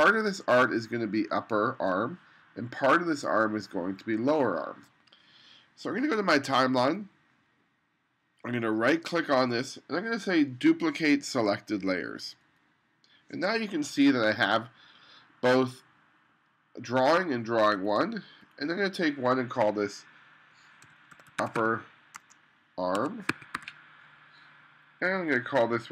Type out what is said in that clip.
part of this art is going to be upper arm, and part of this arm is going to be lower arm. So I'm going to go to my timeline. I'm going to right-click on this, and I'm going to say Duplicate Selected Layers. And now you can see that I have both drawing and drawing 1, and I'm going to take one and call this upper arm, and I'm going to call this